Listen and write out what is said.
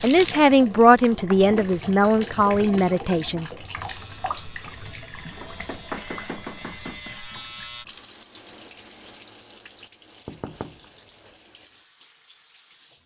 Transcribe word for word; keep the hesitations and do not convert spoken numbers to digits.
and this having brought him to the end of his melancholy meditation.